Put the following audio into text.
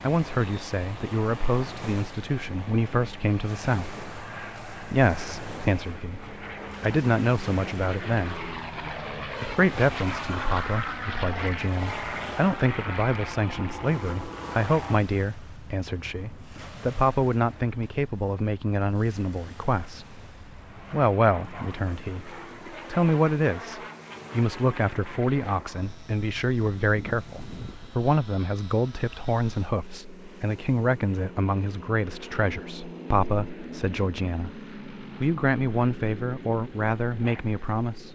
I once heard you say that you were opposed to the institution when you first came to the South. Yes, answered he, I did not know so much about it then. With great deference to you, papa, replied Georgiana, I don't think that the Bible sanctions slavery. I hope, my dear, answered she, that papa would not think me capable of making an unreasonable request. Well, well, returned he, tell me what it is. You must look after 40 oxen, and be sure you are very careful, for one of them has gold-tipped horns and hoofs, and the king reckons it among his greatest treasures. Papa, said Georgiana, will you grant me one favor, or rather make me a promise?